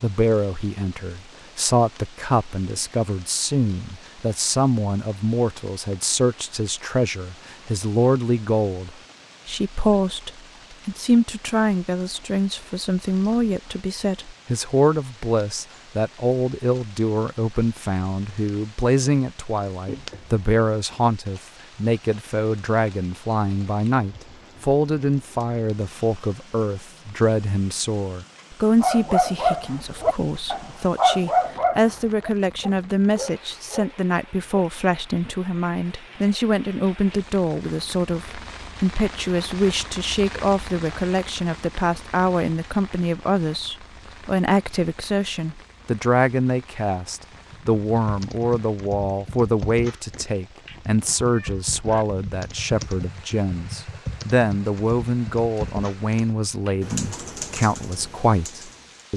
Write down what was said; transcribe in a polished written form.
The barrow he entered, sought the cup, and discovered soon that someone of mortals had searched his treasure, his lordly gold. She paused, and seemed to try and gather strength for something more yet to be said. His hoard of bliss that old ill-doer open found, who, blazing at twilight, the barrows haunteth, naked foe dragon flying by night. Folded in fire the folk of earth dread him sore. Go and see Bessie Higgins, of course, thought she, as the recollection of the message sent the night before flashed into her mind. Then she went and opened the door with a sort of impetuous wish to shake off the recollection of the past hour in the company of others, or in active exertion. The dragon they cast, the worm o'er the wall for the wave to take, and surges swallowed that shepherd of gems. Then the woven gold on a wain was laden, countless quite.